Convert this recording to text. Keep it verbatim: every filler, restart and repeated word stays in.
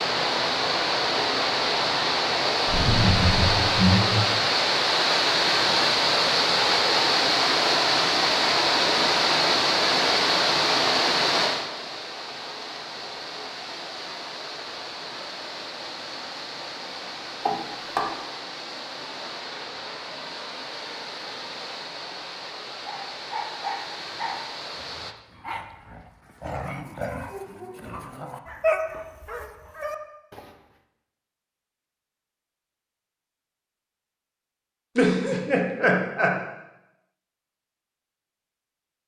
(no speech)